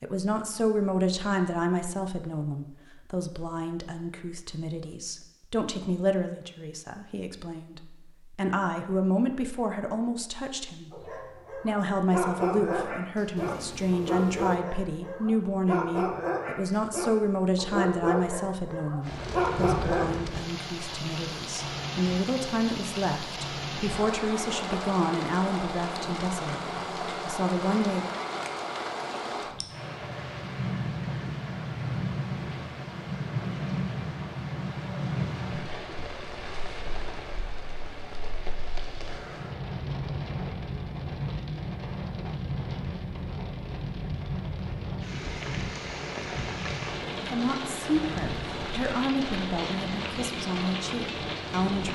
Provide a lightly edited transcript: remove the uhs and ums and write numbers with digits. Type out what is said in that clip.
It was not so remote a time that I myself had known them, those blind, uncouth timidities. "Don't take me literally, Teresa," he explained. And I, who a moment before had almost touched him, now held myself aloof and heard him with a strange, untried pity, newborn in me. It was not so remote a time that I myself had known them, those blind, uncouth timidities. In the little time that was left, before Teresa should be gone and Alan bereft and desolate, I saw the one way. Her arm had been about me and her kiss was on my cheek. Alan